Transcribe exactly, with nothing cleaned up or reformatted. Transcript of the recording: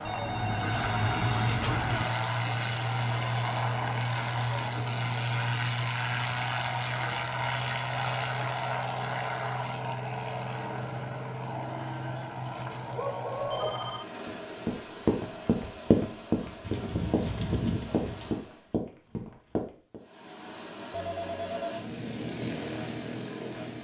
(no speech)